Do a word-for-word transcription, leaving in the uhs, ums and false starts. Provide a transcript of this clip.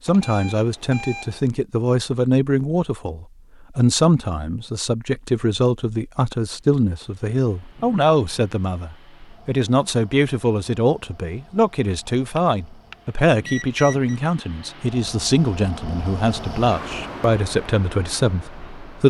Sometimes I was tempted to think it the voice of a neighbouring waterfall, and sometimes the subjective result of the utter stillness of the hill. "Oh no," said the mother. "It is not so beautiful as it ought to be. Look, it is too fine." The pair keep each other in countenance. It is the single gentleman who has to blush. Friday, September twenty-seventh. The